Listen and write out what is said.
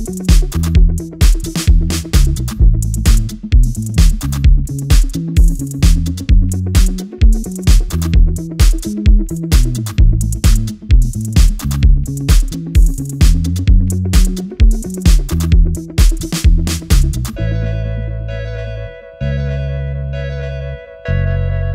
(no speech)